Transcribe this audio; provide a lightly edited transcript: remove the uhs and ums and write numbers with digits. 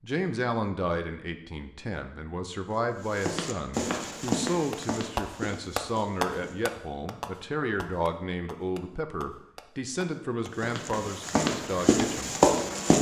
James Allen died in 1810 and was survived by his son, who sold to Mr. Francis Somner at Yetholm a terrier dog named Old Pepper, descended from his grandfather's famous dog Mitchum.